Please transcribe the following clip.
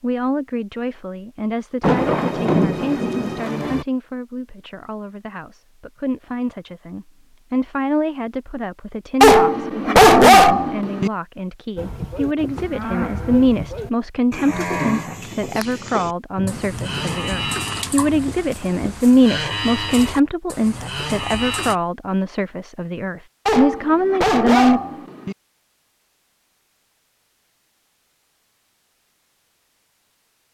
We all agreed joyfully, and as the title had taken our fancy, we started hunting for a blue pitcher all over the house, but couldn't find such a thing, and finally had to put up with a tin box with a and a lock and key. He would exhibit him as the meanest, most contemptible insect that ever crawled on the surface of the earth. He would exhibit him as the meanest, most contemptible insect that ever crawled on the surface of the earth. And is commonly said among the